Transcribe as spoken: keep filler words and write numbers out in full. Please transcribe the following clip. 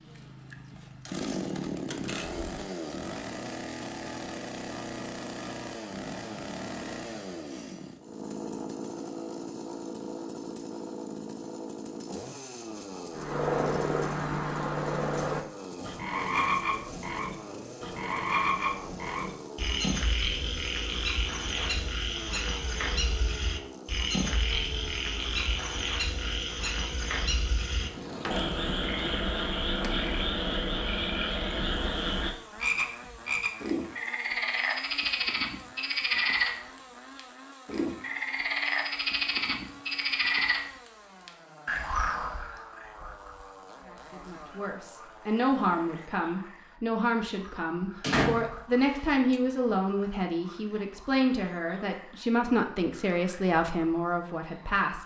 Much worse, and no harm would come, no harm should come, for the next time he was alone with Hetty he would explain to her that she must not think seriously of him or of what had passed.